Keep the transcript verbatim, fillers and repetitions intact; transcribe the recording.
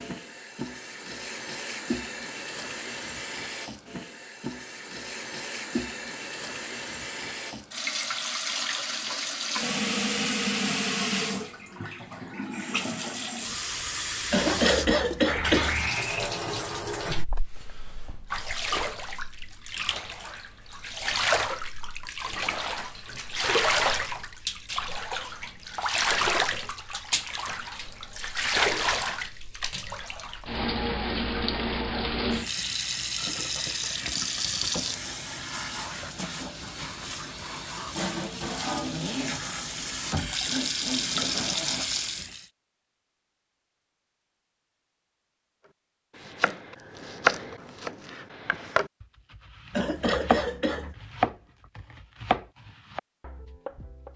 (no speech)